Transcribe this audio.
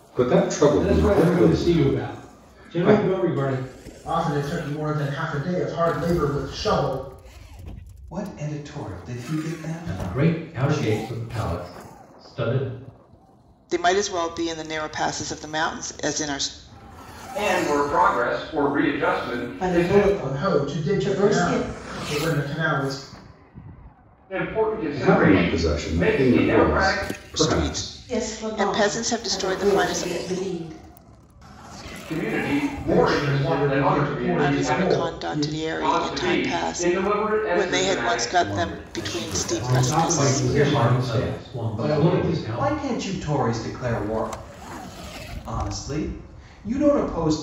But that troubled me. That's what I'm going to see you about. General Montgomery, Barney. Often it took more than half a day of hard labor with the shovel. What editorial did he get that? A great outer gate from the palace. Studded. They might as well be in the narrow passes of the mountains as in our... And where progress or readjustment... And they built on hoe to dig the canal. But when the canal was... Important consideration. Possession. Making the aircraft... Streets. Yes, and peasants have destroyed the finest community more interested than other communities have conduct to the area in time past, when they had once got them between steep precipices. Why can't you Tories declare war? Honestly, you don't oppose